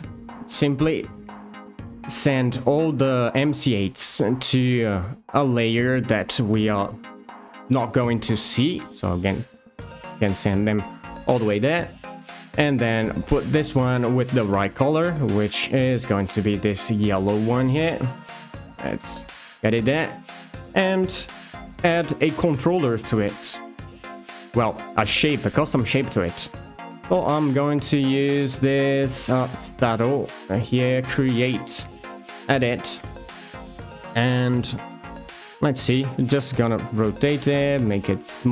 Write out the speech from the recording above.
simply send all the MC8s to a layer that we are not going to see. So again, can send them all the way there, and then put this one with the right color, which is going to be this yellow one here. Let's get it there, and add a controller to it. Well, a custom shape to it. So I'm going to use this saddle here, create, edit, and let's see, just gonna rotate it, make it small.